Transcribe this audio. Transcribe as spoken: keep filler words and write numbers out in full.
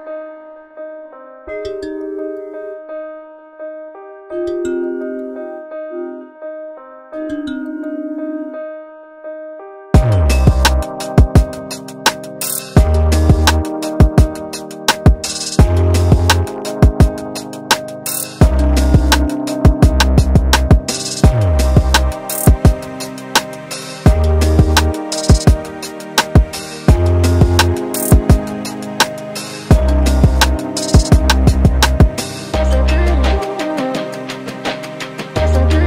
(no speech)